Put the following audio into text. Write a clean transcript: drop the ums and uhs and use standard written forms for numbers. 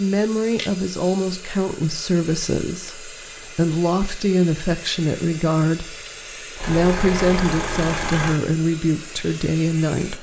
memory of his almost countless services and lofty and affectionate regard now presented itself to her and rebuked her day and night.